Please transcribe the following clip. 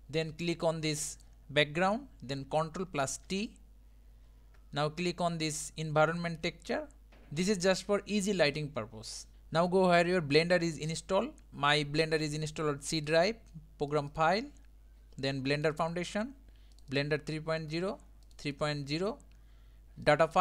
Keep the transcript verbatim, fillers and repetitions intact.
then click on this background, then Control plus T. Now click on this environment texture. This is just for easy lighting purpose. Now go where your Blender is installed. My Blender is installed on C drive, program file, then Blender Foundation, Blender three point zero, three point zero, data file.